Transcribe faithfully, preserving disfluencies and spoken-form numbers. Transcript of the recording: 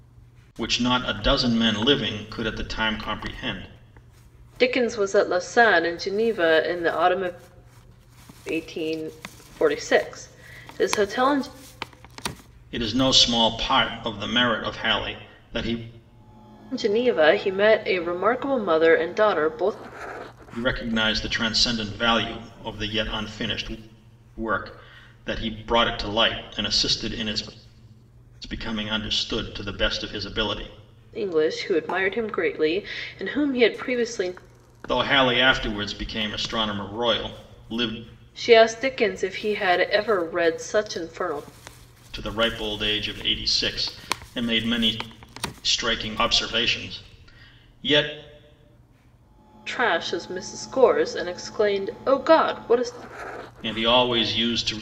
which not a dozen men living could at the time comprehend. Dickens was at Lausanne and Geneva in the autumn of eighteen forty-six. His hotel in... It is no small part of the merit of Halley that he... In Geneva, he met a remarkable mother and daughter, both... He recognized the transcendent value of the yet unfinished work, that he brought it to light and assisted in its becoming understood to the best of his ability. English, who admired him greatly, and whom he had previously... Though Halley afterwards became Astronomer Royal, lived... She asked Dickens if he had ever read such infernal... to the ripe old age of eighty-six, and made many striking observations. Yet... trash as Missus Scores, and exclaimed, "Oh God, what is..." And he always used to